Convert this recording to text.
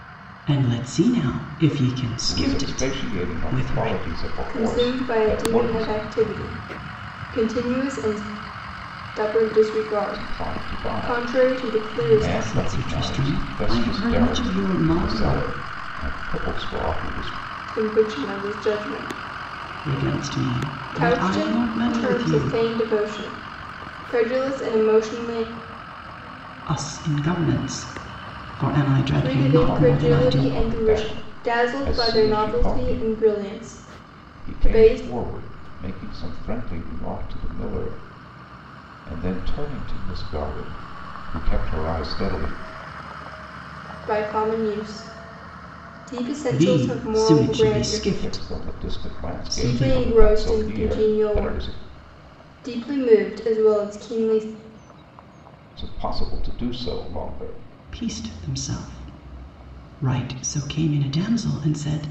And let's see now if you can skift it with right. Consumed by a demon of activity. Continuous and stubborn disregard. Contrary to the clearest. That's interesting. I've heard much of your motto. Conviction of his judgment. Against me. Couched in terms of feigned devotion. Credulous and emotionally. Us in governance. For am I dreadfully not more than I do? And derision, dazzled by their novelty and brilliance. He came forward, making some friendly remark to the miller, and then turning to Miss Garwood, who kept her eyes steadily. By common use. Deep essentials of moral grandeur. Deeply engrossed in congenial work. Deeply moved as well as keenly. Is it possible to do so longer? Pieced themselves. Right, so came in a damsel and said,